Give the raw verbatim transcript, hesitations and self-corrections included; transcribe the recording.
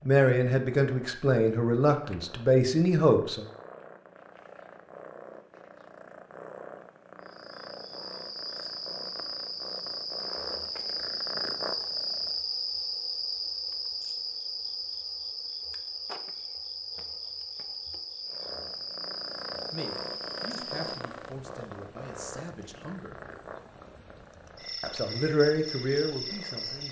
Marion had begun to explain her reluctance to base any hopes on Me, you have to be forced into it by a savage hunger. Perhaps our literary career will be something